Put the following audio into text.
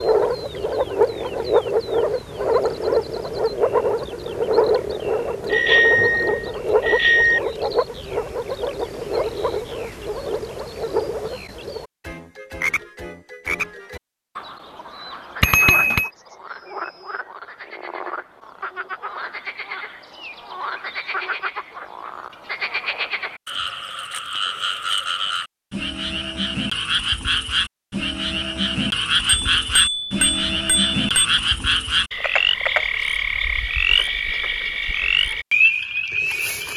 (no speech)